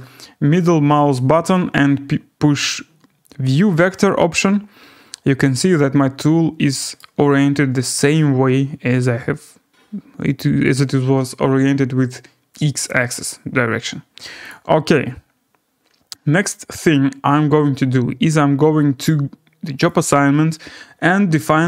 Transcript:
middle mouse button and push view vector option, you can see that my tool is oriented the same way as it was oriented with x-axis direction. Okay, next thing I'm going to do is I'm going to the job assignment and define